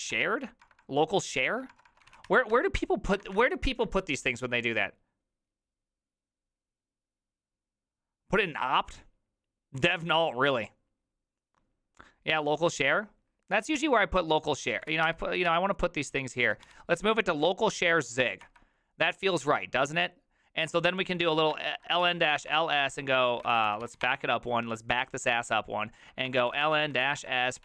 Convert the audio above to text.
Shared? Local share? Where do people put these things when they do that? Put it in opt? Dev null, really? Yeah, local share. That's usually where I put local share. I want to put these things here. Let's move it to local share Zig. That feels right, doesn't it? And so then we can do a little ln-ls and go, let's back it up one. Let's back this ass up one and go ln-s